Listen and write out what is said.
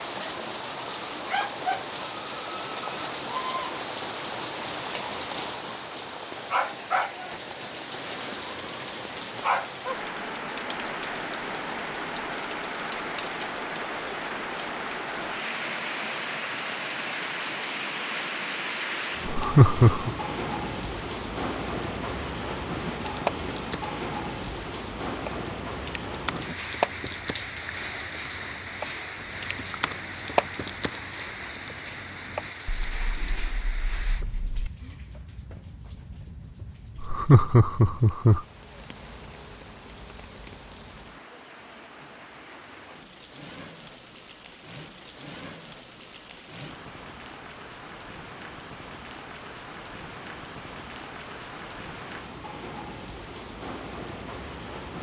(no speech)